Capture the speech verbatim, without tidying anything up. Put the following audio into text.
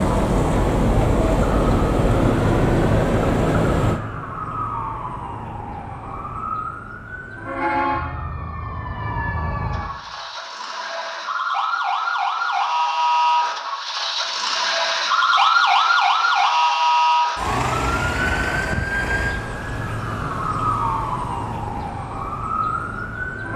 (no speech)